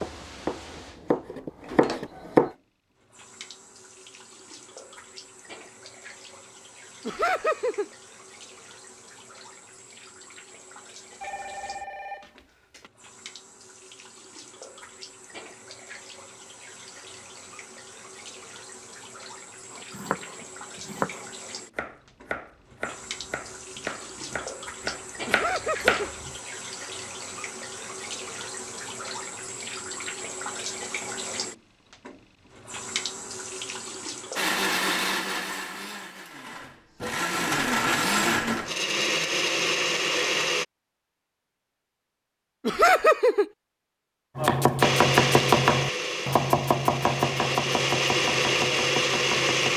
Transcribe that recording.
(no speech)